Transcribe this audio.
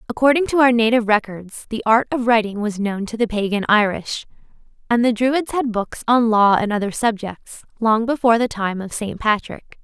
According to our native records, the art of writing was known to the pagan Irish, and the Druids had books on law and other subjects long before the time of St. Patrick.